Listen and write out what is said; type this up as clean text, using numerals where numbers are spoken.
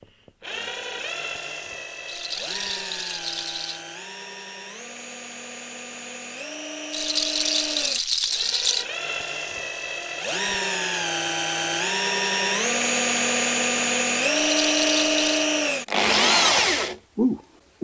Ooh.